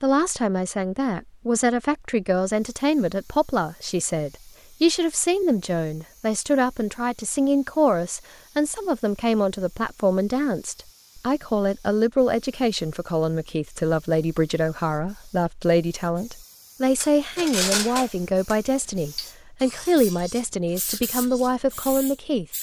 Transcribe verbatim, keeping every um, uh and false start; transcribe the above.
The last time I sang that was at a factory girls' entertainment at Poplar, she said. You should have seen them, Joan. They stood up and tried to sing in chorus, and some of them came onto the platform and danced. I call it a liberal education for Colin McKeith to love Lady Bridget O'Hara, laughed Lady Talent. They say hanging and wiving go by destiny, and clearly my destiny is to become the wife of Colin McKeith.